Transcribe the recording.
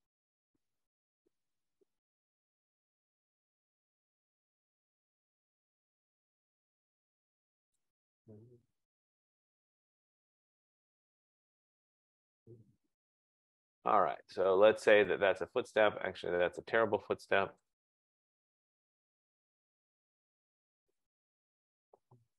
All right, so let's say that that's a footstep. Actually, that's a terrible footstep.